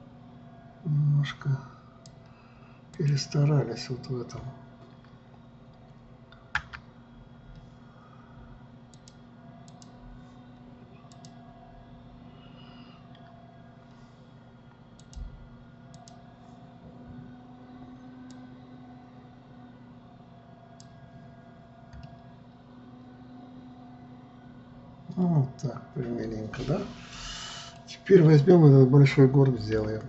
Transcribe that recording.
Немножко перестарались вот в этом. Вот так, примеренько, да? Теперь возьмем этот большой горб, сделаем.